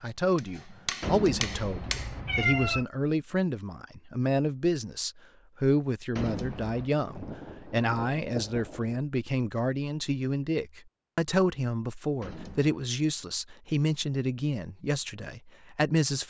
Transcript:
I told you, always have told you, that he was an early friend of mine, a man of business, who, with your mother, died young, and I, as their friend, became guardian to you and Dick. I told him before that it was useless. He mentioned it again yesterday at Mrs.